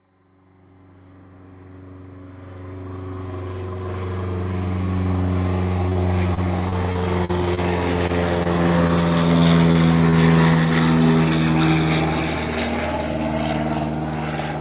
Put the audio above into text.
(no speech)